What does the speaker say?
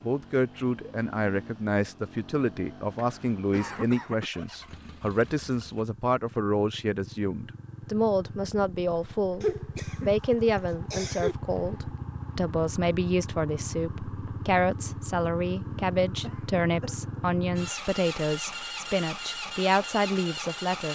Both Gertrude and I recognized the futility of asking Louise any questions. Her reticence was a part of a role she had assumed. The mold must not be all full. Bake in the oven and serve cold. Tubers may be used for this soup. Carrots, celery, cabbage, turnips, onions, potatoes, spinach, the outside leaves of lettuce,